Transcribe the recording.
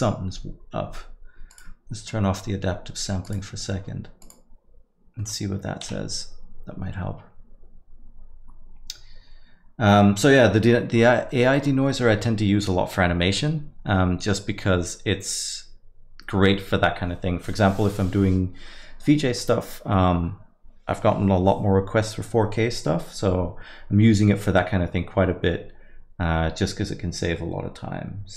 Something's up. Let's turn off the adaptive sampling for a second and see what that says. That might help. So yeah, the AI denoiser I tend to use a lot for animation, just because it's great for that kind of thing. For example, if I'm doing VJ stuff, I've gotten a lot more requests for 4K stuff, so I'm using it for that kind of thing quite a bit, just because it can save a lot of time.